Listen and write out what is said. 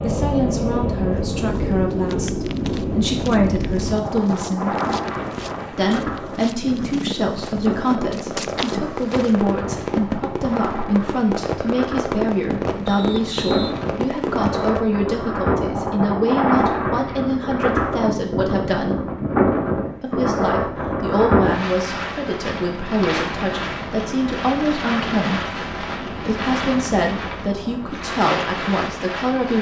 The silence around her struck her at last, and she quieted herself to listen. Then, emptying 2 shelves of their contents, he took the wooden boards and propped them up in front to make his barrier doubly sure. You have got over your difficulties in a way not 1 in 100,000 would have done. Of his life, the old man was credited with powers of touch that seemed almost uncanny. It has been said that he could tell at once the color of